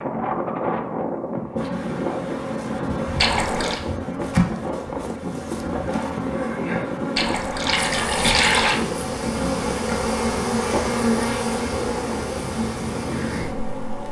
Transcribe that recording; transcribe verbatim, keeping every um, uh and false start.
(no speech)